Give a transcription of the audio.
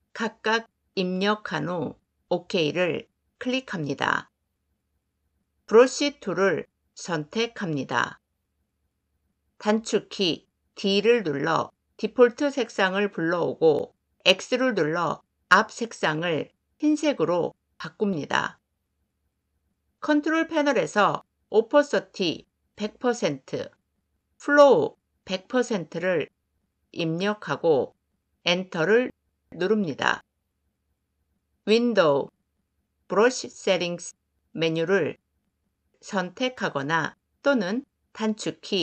각각 입력한 후 OK를 클릭합니다. Proceed to를 선택합니다. 단축키 D를 눌러 디폴트 색상을 불러오고 X를 눌러 앞 색상을 흰색으로 바꿉니다. 컨트롤 패널에서 Opacity 100%, Flow 100%를 입력하고 엔터를 누릅니다. 윈도우, 브러쉬 세팅스 메뉴를 선택하거나 또는 단축키